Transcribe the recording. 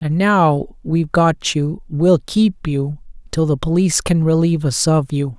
And now we've got you, we'll keep you till the police can relieve us of you.